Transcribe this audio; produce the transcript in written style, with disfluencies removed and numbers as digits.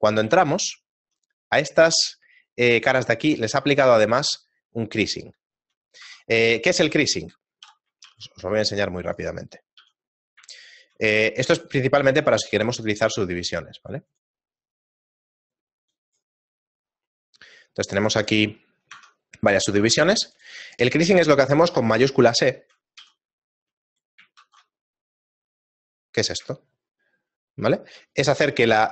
Cuando entramos, a estas caras de aquí les ha aplicado además un creasing. ¿Qué es el creasing? Os lo voy a enseñar muy rápidamente. Esto es principalmente para si queremos utilizar subdivisiones, ¿vale? Entonces tenemos aquí varias subdivisiones. El creasing es lo que hacemos con mayúscula C. ¿Qué es esto? ¿Vale? Es hacer que la